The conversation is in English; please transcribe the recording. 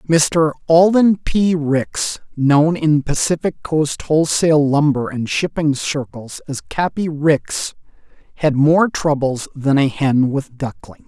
Mr. Alden P. Ricks, known in Pacific Coast wholesale lumber and shipping circles as Cappy Ricks, had more troubles than a hen with duckling.